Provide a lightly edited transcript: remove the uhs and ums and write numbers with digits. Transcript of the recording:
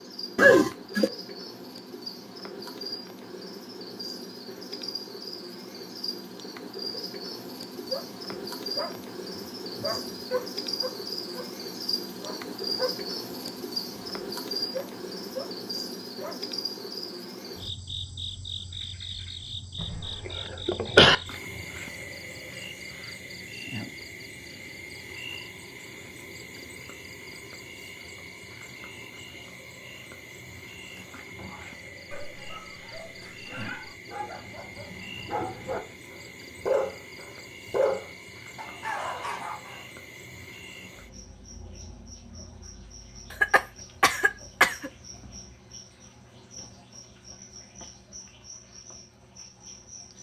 (no speech)